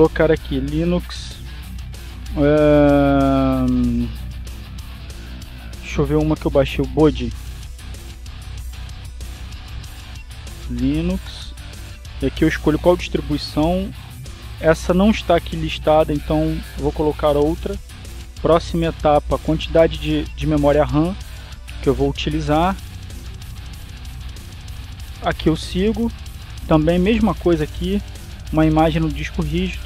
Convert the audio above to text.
Vou colocar aqui Linux. Deixa eu ver uma que eu baixei, o Bode. Linux. E aqui eu escolho qual distribuição. Essa não está aqui listada, então vou colocar outra. Próxima etapa, quantidade de memória RAM que eu vou utilizar. Aqui eu sigo. Também mesma coisa aqui, uma imagem no disco rígido.